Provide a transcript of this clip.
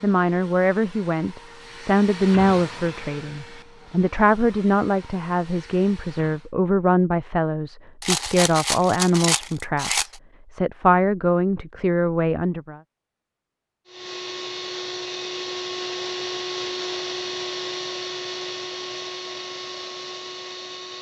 The miner, wherever he went, sounded the knell of fur trading, and the traveller did not like to have his game preserve overrun by fellows who scared off all animals from traps, set fire going to clear away underbrush.